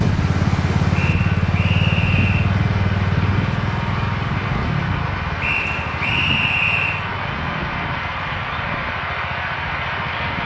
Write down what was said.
(no speech)